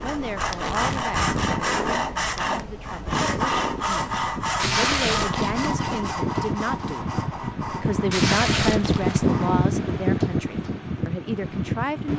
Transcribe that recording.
When therefore all the rest had heard the sound of the trumpet, they worshipped him. Then they, the Daniel's kinsmen, did not do it, because they would not transgress the laws of their country, or had either contrived